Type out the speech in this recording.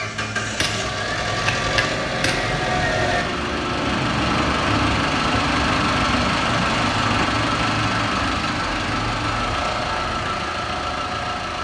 (no speech)